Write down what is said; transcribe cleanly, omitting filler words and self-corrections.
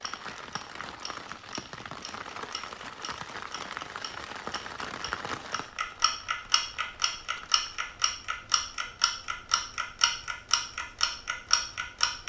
(no speech)